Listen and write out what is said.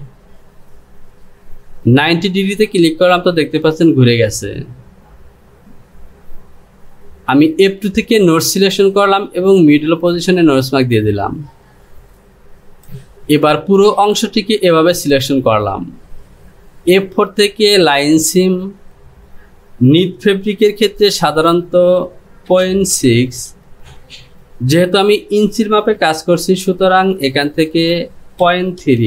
90 ডিগ্রিতে ক্লিক করলাম তো দেখতে পাচ্ছেন ঘুরে গেছে। আমি F2 থেকে নোটস সিলেকশন করলাম এবং মিডল পজিশনে নোটস মার্ক দিয়ে দিলাম। এবার পুরো অংশটিকে এভাবে সিলেকশন করলাম। F4 থেকে লাইন সিম নিট ফেব্রিকের ক্ষেত্রে সাধারণত 0.6, যেহেতু আমি ইঞ্চির মাপে কাজ করছি সুতরাং এখান থেকে 0.3